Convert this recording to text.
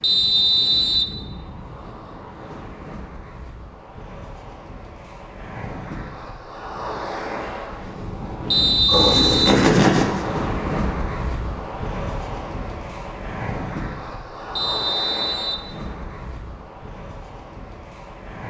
(no speech)